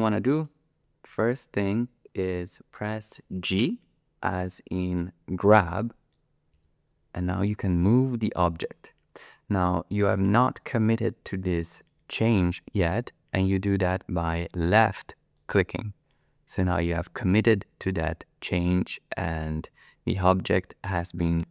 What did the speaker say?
want to do, first thing is press G as in grab, and now you can move the object. Now you have not committed to this change yet, and you do that by left clicking. So now you have committed to that change and the object has been